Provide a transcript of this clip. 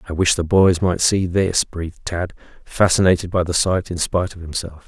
"I wish the boys might see this," breathed Tad, fascinated by the sight in spite of himself.